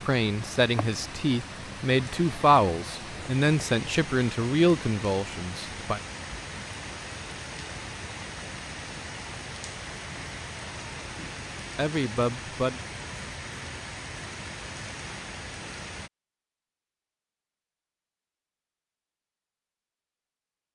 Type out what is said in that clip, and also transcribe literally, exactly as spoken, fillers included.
Crane, setting his teeth, made two fouls, and then sent Chipper into real convulsions. But every bub bud